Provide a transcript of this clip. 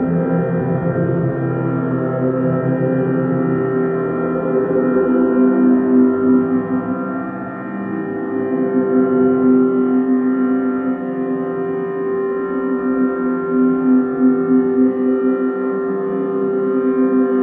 (no speech)